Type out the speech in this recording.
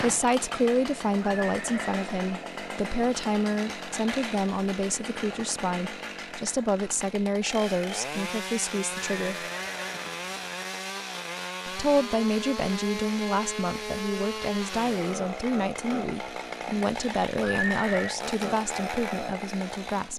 His sights clearly defined by the lights in front of him, the paratimer centered them on the base of the creature's spine, just above its secondary shoulders, and quickly squeezed the trigger. Told by Major Benji during the last month that he worked at his diaries on 3 nights in the week and went to bed early on the others to the vast improvement of his mental grasp.